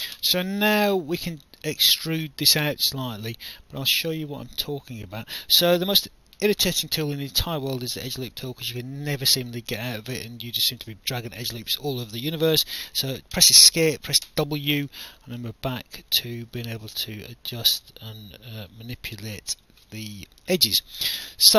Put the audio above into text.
So now we can extrude this out slightly, but I'll show you what I'm talking about. So the most irritating tool in the entire world is the edge loop tool, because you can never seem to get out of it and you just seem to be dragging edge loops all over the universe. So press escape, press W, and then we're back to being able to adjust and manipulate the edges. So